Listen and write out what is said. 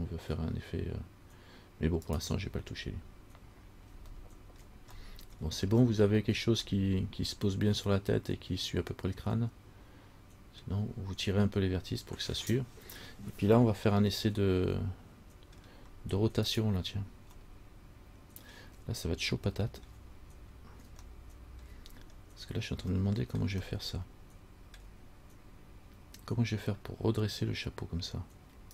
On peut faire un effet... Mais bon, pour l'instant, je vais pas le toucher. Bon, c'est bon, vous avez quelque chose qui se pose bien sur la tête et qui suit à peu près le crâne. Sinon, vous tirez un peu les vertices pour que ça suive. Et puis là, on va faire un essai de rotation, là, tiens. Là, ça va être chaud patate. Parce que là, je suis en train de me demander comment je vais faire ça. Comment je vais faire pour redresser le chapeau comme ça.